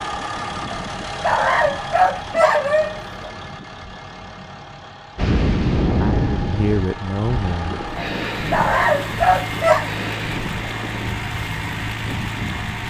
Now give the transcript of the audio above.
I hear it no more.